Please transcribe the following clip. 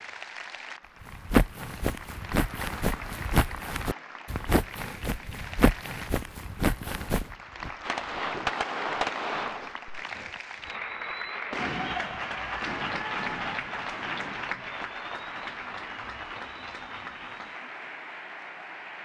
(no speech)